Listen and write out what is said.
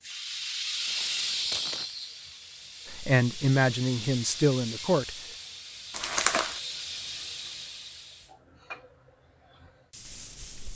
And imagining him still in the court,